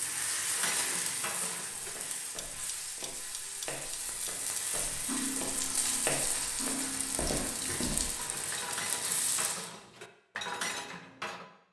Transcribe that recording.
(no speech)